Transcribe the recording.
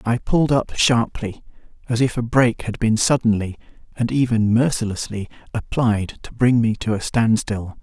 I pulled up sharply, as if a brake had been suddenly, and even mercilessly, applied to bring me to a standstill.